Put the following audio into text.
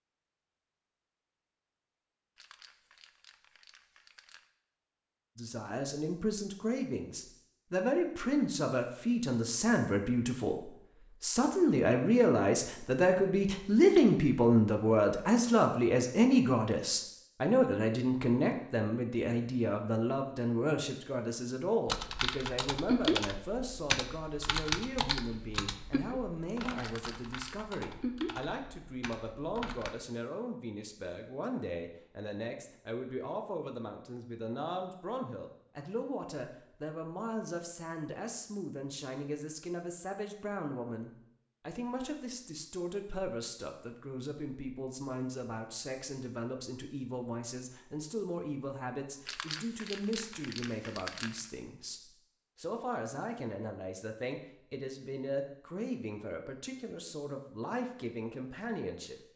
Desires and imprisoned cravings. The very prints of her feet on the sand were beautiful. Suddenly I realized that there could be living people in the world as lovely as any goddess. I know that I didn't connect them with the idea of the loved and worshipped goddesses at all, because I remember when I first saw the goddess in a real human being and how amazed I was at the discovery. I like to dream of a blonde goddess in her own Venusberg one day, and the next I would be off over the mountains with an armed Brunhild. At low water, there were miles of sand as smooth and shining as the skin of a savage brown woman. I think much of this distorted perverse stuff that grows up in people's minds about sex and develops into evil vices and still more evil habits is due to the mystery we make about these things. So far as I can analyze the thing, it has been a craving for a particular sort of life-giving companionship.